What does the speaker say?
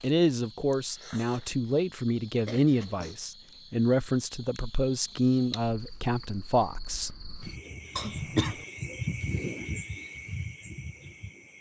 It is, of course, now too late for me to give any advice in reference to the proposed scheme of Captain Fox.